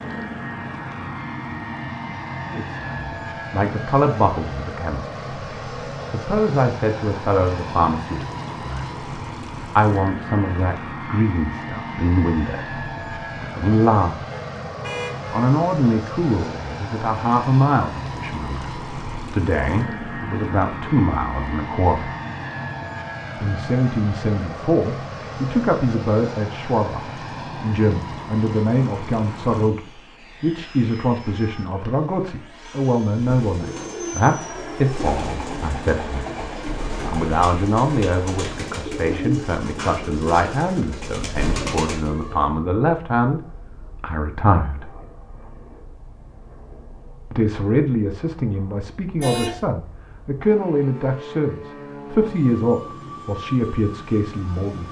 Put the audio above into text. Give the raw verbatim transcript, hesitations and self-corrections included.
It's like the coloured bottles of the chemist. Suppose I said to a fellow of the pharmaceutical store, I want some of that green stuff in the window, and laugh on an ordinary cool day. It's about half a mile from Fishmonger. Today it was about two miles and a quarter. In seventeen seventy-four, he took up his abode at Schwabach in Germany under the name of Count Zarogi, which is a transposition of Ragozzi, a well-known noble name. Perhaps it's all, I said. And with Algernon, the over-whisker crustacean firmly crushed in the right hand and the Stonehenge supported in the palm of the left hand, I retired. Tessa readily assisting him by speaking of her son, a colonel in the Dutch service, fifty years old, while she appeared scarcely more than